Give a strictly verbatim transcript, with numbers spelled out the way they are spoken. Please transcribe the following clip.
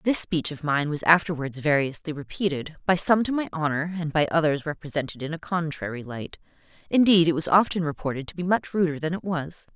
This speech of mine was afterwards variously repeated, by some to my honor, and by others represented in a contrary light. Indeed, it was often reported to be much ruder than it was.